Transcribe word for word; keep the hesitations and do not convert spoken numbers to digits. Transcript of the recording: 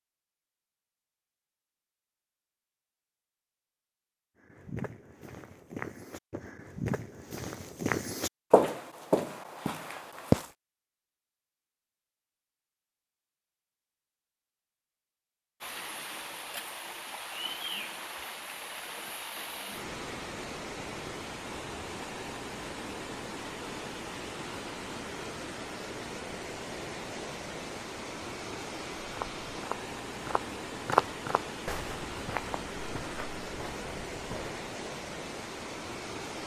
(no speech)